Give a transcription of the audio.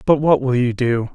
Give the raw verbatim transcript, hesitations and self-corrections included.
But what will you do?